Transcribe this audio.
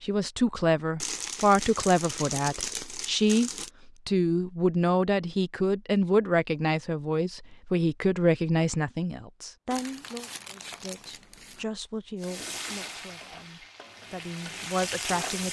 She was too clever, far too clever for that. She, too, would know that he could and would recognize her voice, where he could recognize nothing else. Then Lord Stitch just what you not that he was attracting